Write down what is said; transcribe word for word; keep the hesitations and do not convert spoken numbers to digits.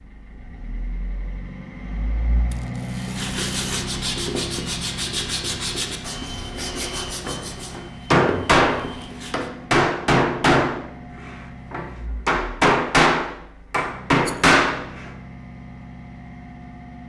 (no speech)